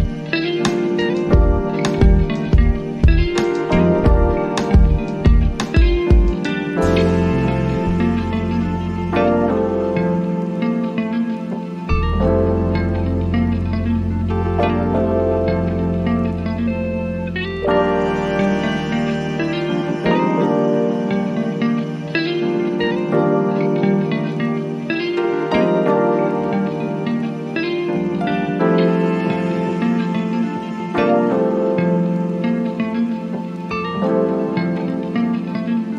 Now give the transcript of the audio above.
(no speech)